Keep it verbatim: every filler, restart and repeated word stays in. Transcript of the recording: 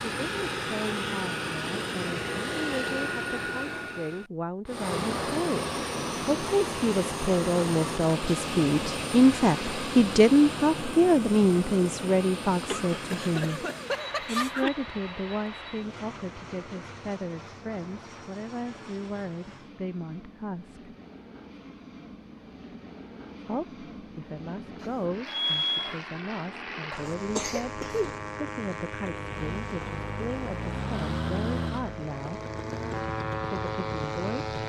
The English trained hard and the river had the kite string wound around his clothes. Because he was pulled almost off his feet. In fact, he didn't half hear the mean things Reddy Fox said to him. When he credited the wise king offered to give his feathered friends whatever reward they might ask. Oh, if a must go, as it was a must, and deliberately said, looking at the kite string, which was playing at the sun very hard now, said the picking boy,